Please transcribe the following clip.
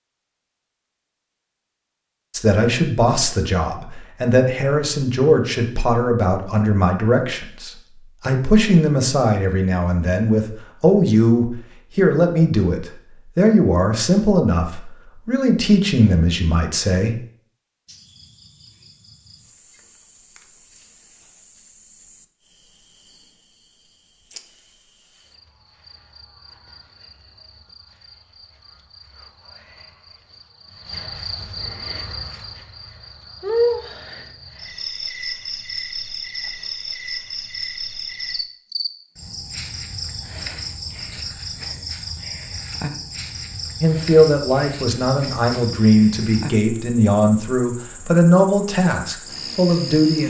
That I should boss the job, and that Harris and George should potter about under my directions. I'm pushing them aside every now and then with, "Oh, you, here, let me do it." There you are, simple enough, really teaching them, as you might say. And feel that life was not an idle dream to be gaped and yawned through, but a noble task, full of duty and